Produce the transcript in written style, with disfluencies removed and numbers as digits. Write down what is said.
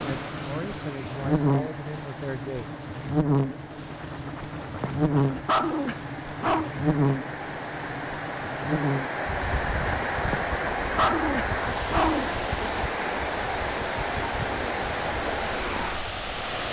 Mr. Morris and his wife followed him in with their gates.